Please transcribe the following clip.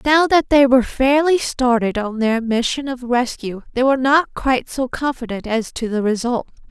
Now that they were fairly started on their mission of rescue, they were not quite so confident as to the result.